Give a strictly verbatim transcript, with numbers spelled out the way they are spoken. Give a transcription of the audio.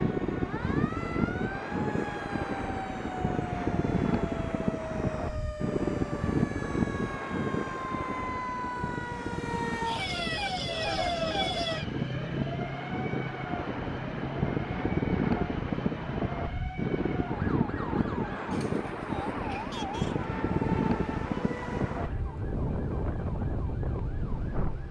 (no speech)